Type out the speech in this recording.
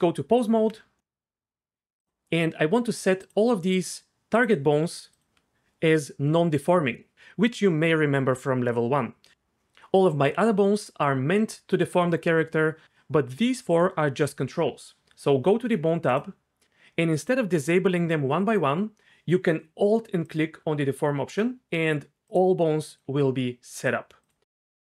go to pose mode, and I want to set all of these target bones as non-deforming, which you may remember from level 1. All of my other bones are meant to deform the character, but these 4 are just controls. So go to the bone tab, and instead of disabling them one by one, you can Alt and click on the deform option, and all bones will be set up.